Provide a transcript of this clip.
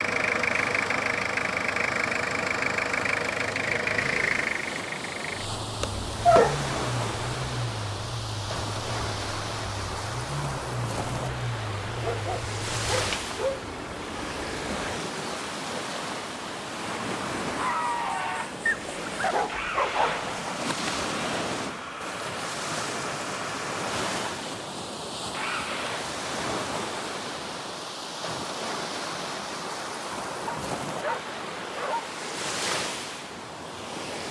(no speech)